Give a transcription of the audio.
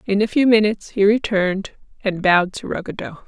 In a few minutes he returned and bowed to Ruggedo.